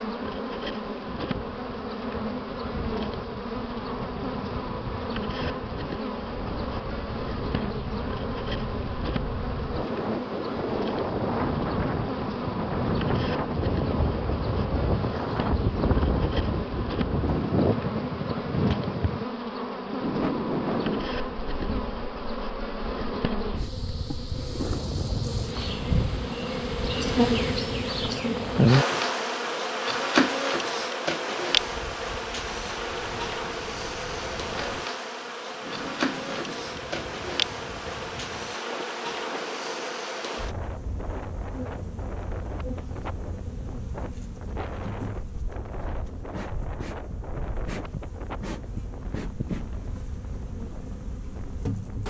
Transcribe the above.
(no speech)